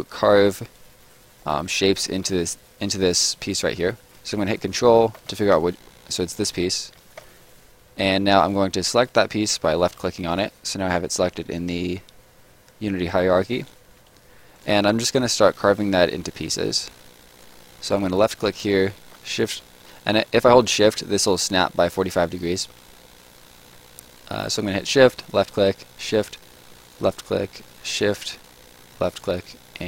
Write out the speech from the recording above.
carve shapes into this piece right here. So I'm going to hit Control to figure out so it's this piece. And now I'm going to select that piece by left-clicking on it. So now I have it selected in the Unity hierarchy. And I'm just going to start carving that into pieces. So I'm going to left-click here, Shift, and if I hold Shift, this will snap by 45 degrees. So I'm going to hit Shift, left-click, Shift, left-click, Shift, left-click,